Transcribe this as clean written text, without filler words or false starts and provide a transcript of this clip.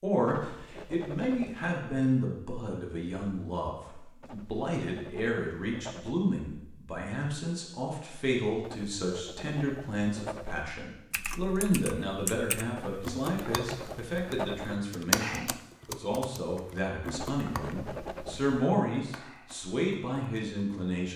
Or it may have been the bud of a young love, blighted ere it reached blooming by absence oft fatal to such tender plants of passion. Clorinda, now the better half of his life, has effected the transformation, was also that of his honeymoon. Sir Maurice, swayed by his inclination,